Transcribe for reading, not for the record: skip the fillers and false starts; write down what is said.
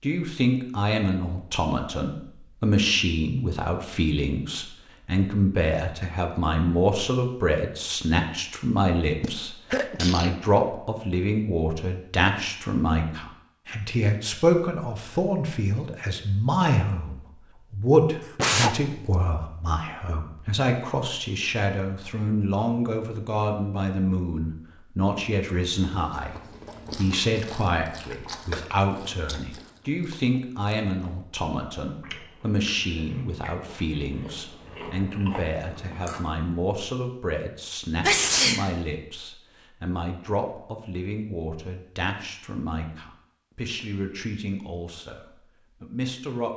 Do you think I am an automaton, a machine without feelings, and can bear to have my morsel of bread snatched from my lips, and my drop of living water dashed from my cup?" And he had spoken of Thornfield as my home. Would that it were my home! As I crossed his shadow, thrown long over the garden by the moon, not yet risen high, he said quietly, without turning, "Do you think I am an automaton, a machine without feelings, and can bear to have my morsel of bread snatched from my lips, and my drop of living water dashed from my cup?" Pishly retreating also, but Mr.